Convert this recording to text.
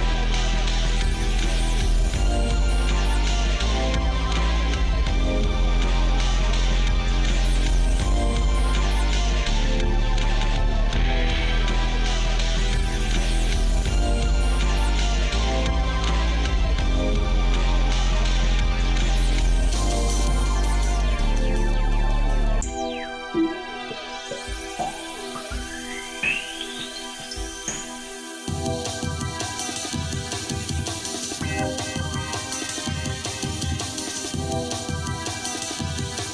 (no speech)